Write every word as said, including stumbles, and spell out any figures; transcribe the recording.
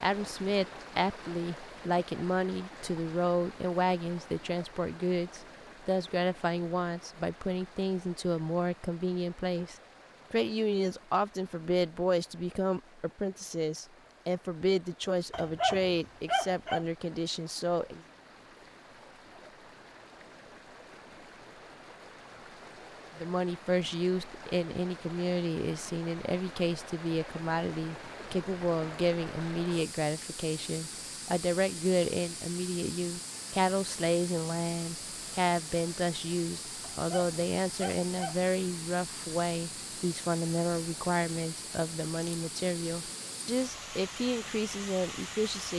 Adam Smith aptly likened money to the road and wagons that transport goods, thus gratifying wants by putting things into a more convenient place. Trade unions often forbid boys to become apprentices and forbid the choice of a trade except under conditions so the money first used in any community is seen in every case to be a commodity capable of giving immediate gratification, a direct good in immediate use. Cattle, slaves, and land have been thus used, although they answer in a very rough way these fundamental requirements of the money material. Just if he increases in efficiency